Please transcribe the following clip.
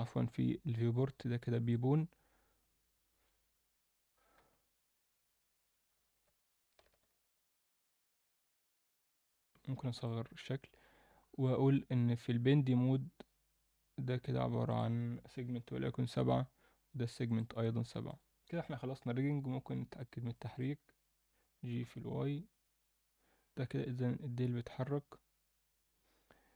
عفوا في الفيوبورت ده كده بيبون. ممكن اصغر الشكل واقول ان في البندي مود ده كده عبارة عن سيجمنت وليكن 7، وده السيجمنت ايضا 7. كده احنا خلصنا الريجنج، وممكن نتأكد من التحريك. جي في الواي ده كده اذا الديل بيتحرك.